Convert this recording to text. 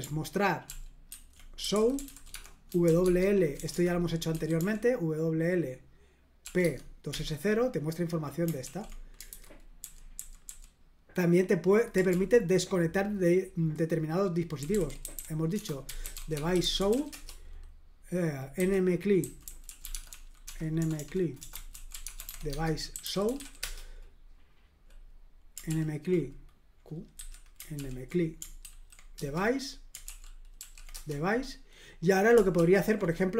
mostrar show WL, esto ya lo hemos hecho anteriormente, WL P2S0 te muestra información de esta. También te permite desconectar de determinados dispositivos. Hemos dicho device show, nmcli device show, nmcli device. Y ahora lo que podría hacer, por ejemplo,